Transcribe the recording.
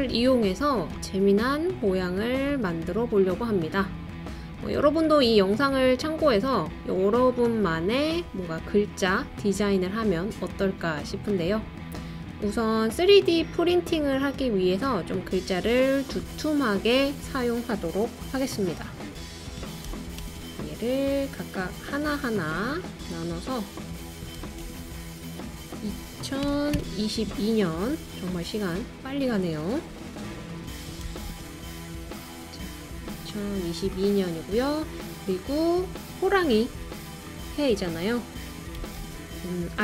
이용해서 재미난 모양을 만들어 보려고 합니다. 여러분도 이 영상을 참고해서 여러분만의 뭔가 글자 디자인을 하면 어떨까 싶은데요. 우선 3D 프린팅을 하기 위해서 좀 글자를 두툼하게 사용하도록 하겠습니다. 얘를 각각 하나하나 나눠서 2022년 정말 시간 빨리 가네요. 2022년이고요. 그리고 호랑이 해이잖아요.